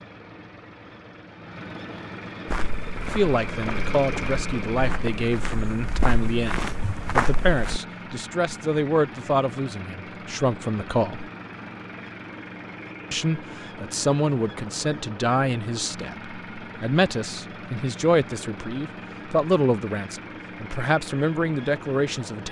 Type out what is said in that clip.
Feel like them to call to rescue the life they gave from an untimely end, but the parents, distressed though they were at the thought of losing him, shrunk from the call. That someone would consent to die in his stead. Admetus, in his joy at this reprieve, thought little of the ransom, and perhaps remembering the declarations of